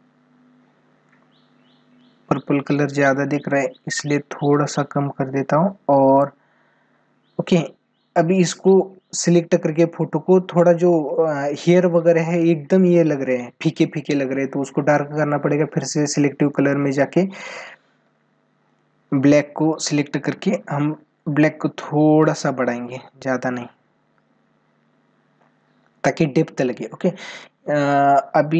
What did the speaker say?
Purple colour ज़्यादा दिख रहा है इसलिए थोड़ा सा कम कर देता हूँ। और ओके, अभी इसको सिलेक्ट करके फोटो को थोड़ा जो हेयर वगैरह है एकदम ये लग रहे हैं, फीके फीके लग रहे हैं, तो उसको डार्क करना पड़ेगा। फिर से सिलेक्टिव कलर में जाके ब्लैक को सिलेक्ट करके हम ब्लैक को थोड़ा सा बढ़ाएंगे, ज़्यादा नहीं, ताकि डेप्थ लगे। ओके, अभी